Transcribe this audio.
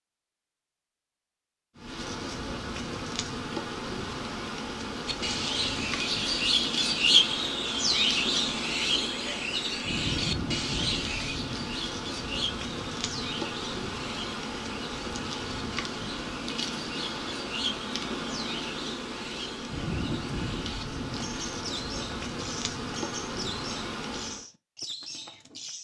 (no speech)